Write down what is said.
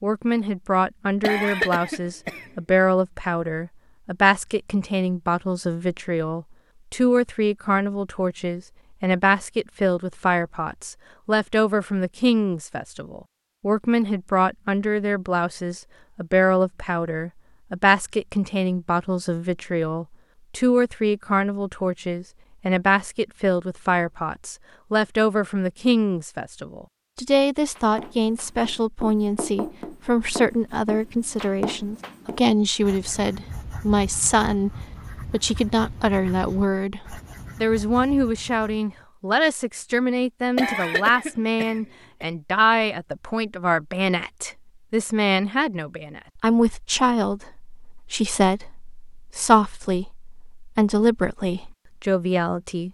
Workmen had brought under their blouses a barrel of powder, a basket containing bottles of vitriol, 2 or 3 carnival torches, and a basket filled with fire-pots, left over from the king's festival. Workmen had brought under their blouses a barrel of powder, a basket containing bottles of vitriol, 2 or 3 carnival torches, and a basket filled with fire-pots, left over from the king's festival. Today, this thought gained special poignancy from certain other considerations. Again, she would have said, "My son," but she could not utter that word. There was one who was shouting, "Let us exterminate them to the last man and die at the point of our bayonet." This man had no bayonet. "I'm with child," she said, softly and deliberately. Joviality